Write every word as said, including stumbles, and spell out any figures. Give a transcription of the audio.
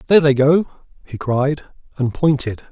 "There they go," he cried, and pointed.